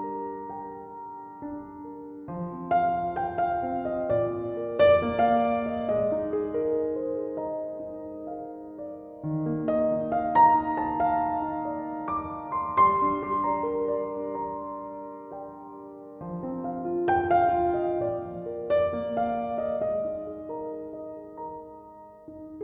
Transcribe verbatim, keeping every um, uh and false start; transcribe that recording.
(no speech)